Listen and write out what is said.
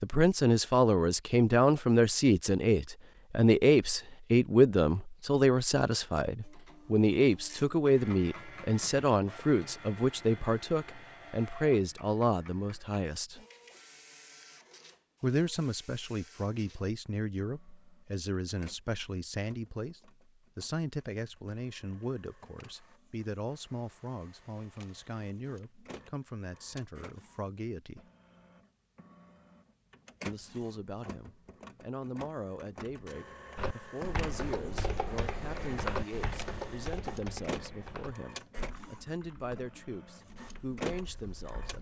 The prince and his followers came down from their seats and ate, and the apes ate with them till they were satisfied. When the apes took away the meat and set on fruits of which they partook, and praised Allah the Most Highest. Were there some especially froggy place near Europe, as there is an especially sandy place? The scientific explanation would, of course, be that all small frogs falling from the sky in Europe come from that center of froggiety. The stools about him, and on the morrow at daybreak, the 4 wazirs, or captains of the apes, presented themselves before him, attended by their troops, who ranged themselves at